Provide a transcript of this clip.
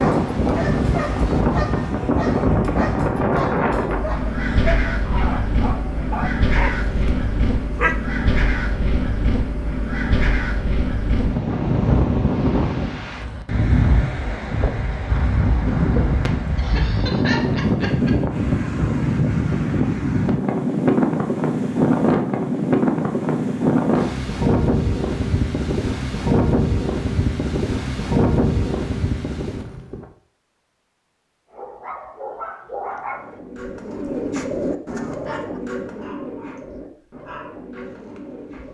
(no speech)